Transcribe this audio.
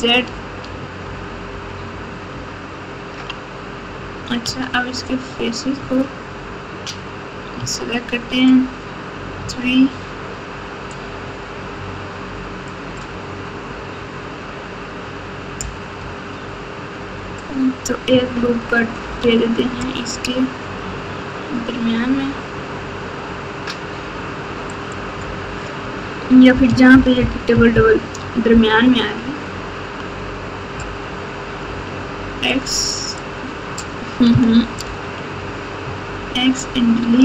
अच्छा अब इसके फेसेस को सिलेक्ट करते हैं 3 तो एक लूप कट दे देते हैं इसके दरमियान में या फिर जहाँ पे ये डबल दरमियान में आ रही है x and delete